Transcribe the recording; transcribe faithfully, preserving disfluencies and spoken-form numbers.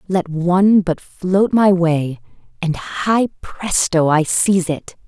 Let one but float my way, and high presto I seize it.